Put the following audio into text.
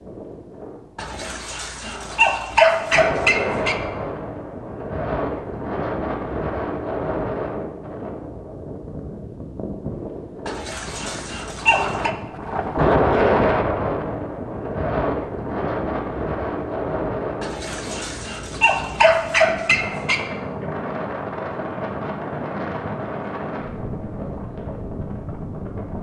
(no speech)